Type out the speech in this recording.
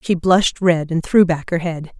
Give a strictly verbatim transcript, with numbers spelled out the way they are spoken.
She blushed red and threw back her head.